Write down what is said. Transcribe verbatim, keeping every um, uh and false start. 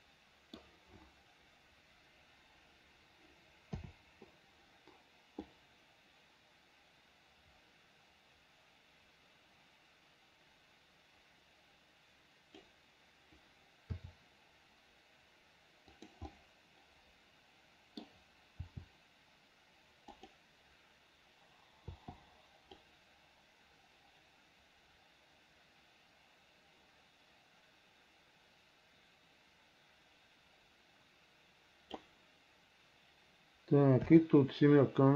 Так, и тут семерка.